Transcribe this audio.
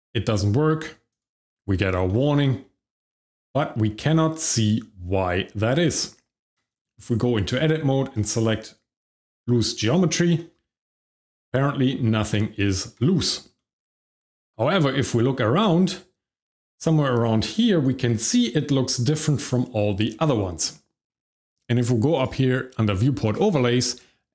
It doesn't work. We get our warning, but we cannot see why that is. If we go into edit mode and select loose geometry, apparently nothing is loose. However, if we look around, somewhere around here, we can see it looks different from all the other ones. And if we go up here under viewport overlays